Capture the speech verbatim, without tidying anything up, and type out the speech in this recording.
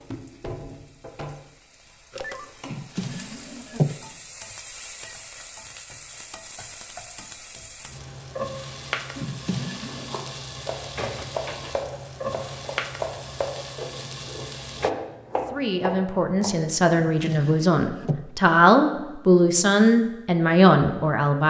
Three of importance in the southern region of Luzon: Taal, Bulusan, and Mayon, or Albay.